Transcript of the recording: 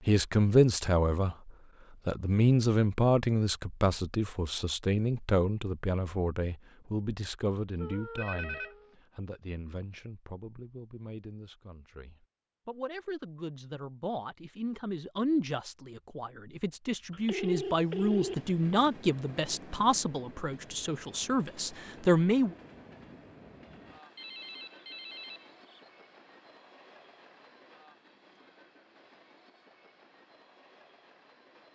He is convinced, however, that the means of imparting this capacity for sustaining tone to the pianoforte will be discovered in due time, and that the invention probably will be made in this country. But whatever the goods that are bought, if income is unjustly acquired, if its distribution is by rules that do not give the best possible approach to social service, there may...